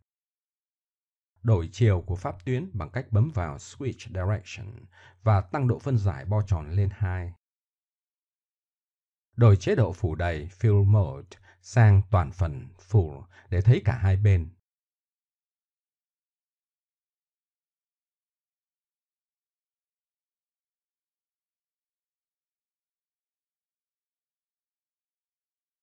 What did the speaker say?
Đổi chiều của pháp tuyến bằng cách bấm vào Switch Direction và tăng độ phân giải bo tròn lên 2. Đổi chế độ phủ đầy Fill Mode sang toàn phần Full để thấy cả hai bên.